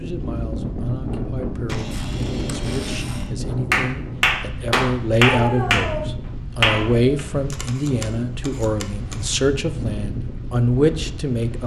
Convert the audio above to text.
miles of unoccupied prairie, as rich as anything that ever lay out of doors, on our way from Indiana to Oregon in search of land on which to make